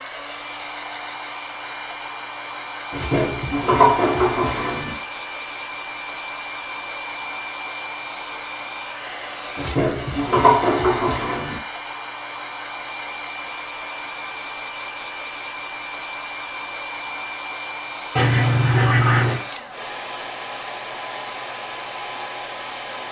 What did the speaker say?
(no speech)